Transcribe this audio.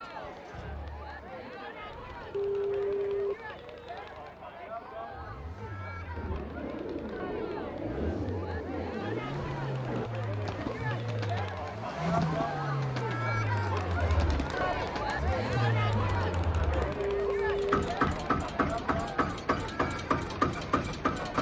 (no speech)